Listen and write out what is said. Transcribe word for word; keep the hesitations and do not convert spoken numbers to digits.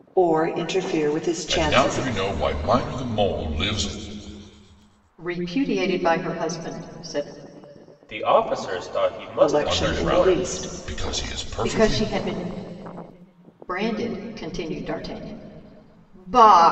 or interfere with his chances. And now do we know why Miner the Mole lives... Repudiated by her husband, said... The officers thought he must have been released. Because he is perfectly... Because she had been... branded, continued D'Artagnan. Bah!